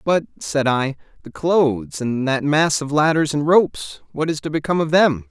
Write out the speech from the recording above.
"But," said I, "the clothes, and that mass of ladders and ropes, what is to become of them?"